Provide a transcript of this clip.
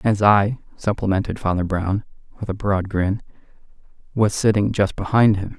as I, supplemented Father Brown, with a broad grin, was sitting just behind him.